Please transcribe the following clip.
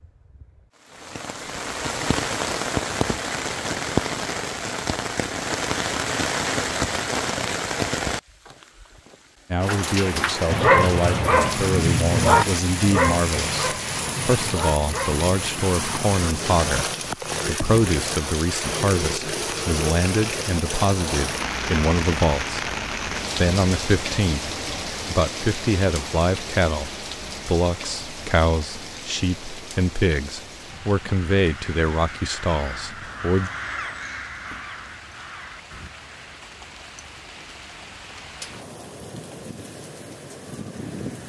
Now revealed itself to our light early morning was indeed marvelous. First of all, the large store of corn and fodder, the produce of the recent harvest, was landed and deposited in one of the vaults. Then on the 15th, about 50 head of live cattle, bullocks, cows, sheep, and pigs were conveyed to their rocky stalls, or